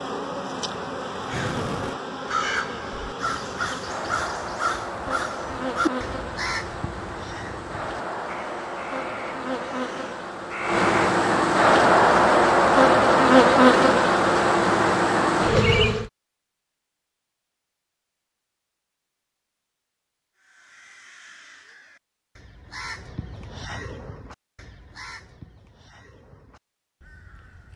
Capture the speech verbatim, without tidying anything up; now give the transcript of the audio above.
(no speech)